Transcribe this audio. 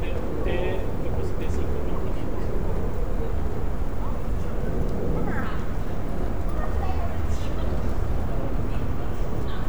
(no speech)